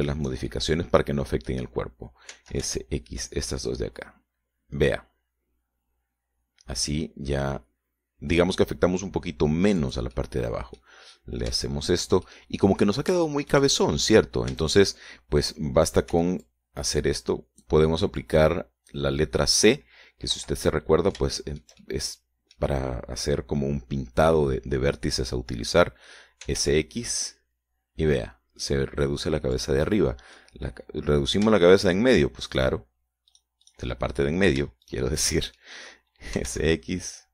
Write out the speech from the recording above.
las modificaciones para que no afecten el cuerpo. SX, estas dos de acá. Vea. Así ya, digamos que afectamos un poquito menos a la parte de abajo. Le hacemos esto y como que nos ha quedado muy cabezón, ¿cierto? Entonces, pues basta con hacer esto. Podemos aplicar la letra C, que si usted se recuerda, pues es para hacer como un pintado de vértices a utilizar. SX y vea, se reduce la cabeza de arriba. Reducimos la cabeza de en medio, pues claro, de la parte de en medio, quiero decir. SX